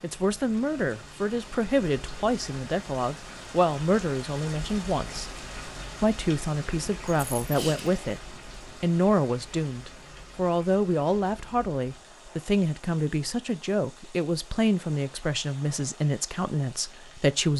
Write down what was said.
It's worse than murder, for it is prohibited twice in the Decalogue, while murder is only mentioned once. My tooth on a piece of gravel that went with it, and Nora was doomed, for although we all laughed heartily, the thing had come to be such a joke, it was plain from the expression of Mrs. Innett's countenance that she was